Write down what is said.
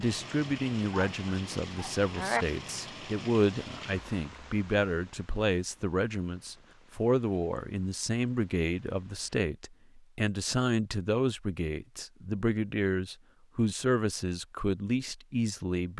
distributing the regiments of the several states, it would, I think, be better to place the regiments for the war in the same brigade of the state, and assign to those brigades the brigadiers whose services could least easily